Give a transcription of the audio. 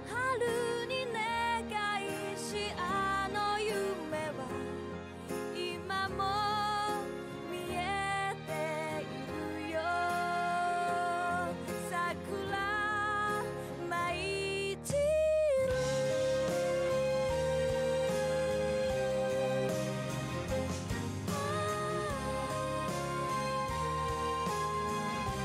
春に願いしあの夢は今も見えているよ。桜舞い散る。